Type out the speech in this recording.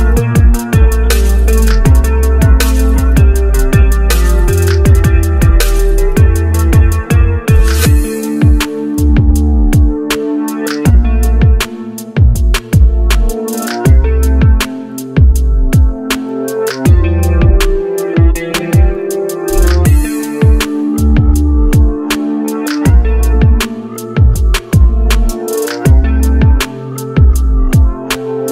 (no speech)